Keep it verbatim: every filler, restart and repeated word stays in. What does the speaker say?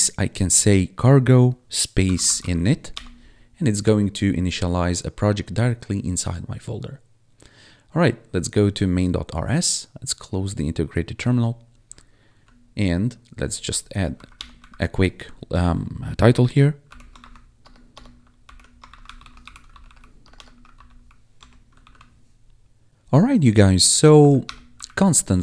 I can say cargo space init, and it's going to initialize a project directly inside my folder. All right, let's go to main.rs. Let's close the integrated terminal, and let's just add a quick um, title here. All right, you guys, so constants